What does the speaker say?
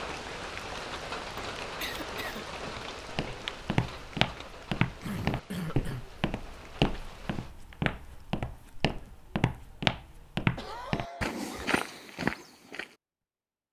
(no speech)